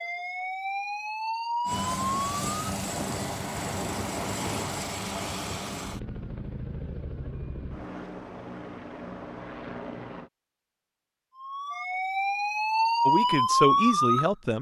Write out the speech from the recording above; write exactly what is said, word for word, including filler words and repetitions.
We could so easily help them.